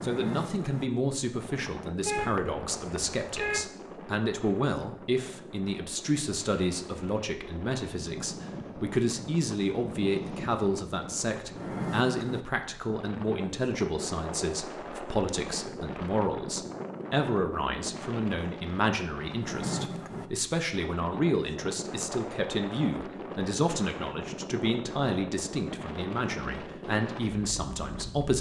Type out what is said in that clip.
So that nothing can be more superficial than this paradox of the skeptics, and it were well if, in the abstruser studies of logic and metaphysics, we could as easily obviate the cavils of that sect as in the practical and more intelligible sciences of politics and morals ever arise from a known imaginary interest, especially when our real interest is still kept in view and is often acknowledged to be entirely distinct from the imaginary, and even sometimes opposite.